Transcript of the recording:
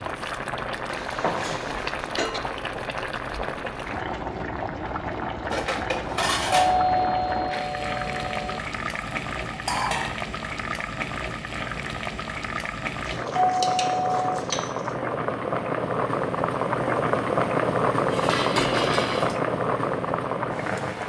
(no speech)